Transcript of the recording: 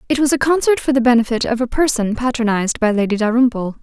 It was a concert for the benefit of a person patronized by Lady Dalrymple.